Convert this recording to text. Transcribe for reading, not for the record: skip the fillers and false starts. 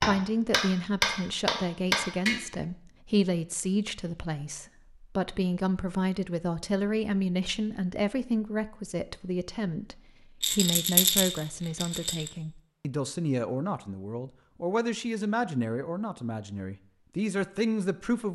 Finding that the inhabitants shut their gates against him, he laid siege to the place, but being unprovided with artillery, ammunition, and everything requisite for the attempt, he made no progress in his undertaking. Dulcinea or not in the world, or whether she is imaginary or not imaginary, these are things the proof of